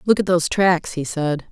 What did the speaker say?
"Look at those tracks," he said.